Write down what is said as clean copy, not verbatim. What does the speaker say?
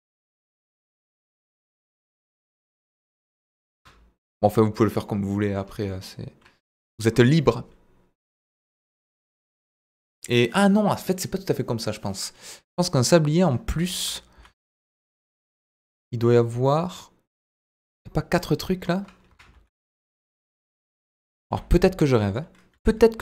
Bon, enfin, vous pouvez le faire comme vous voulez, après, vous êtes libre. Et... Ah non, en fait, c'est pas tout à fait comme ça, je pense. Je pense qu'un sablier, en plus, il doit y avoir... Il n'y a pas 4 trucs, là? Alors, peut-être que je rêve, hein. Peut-être que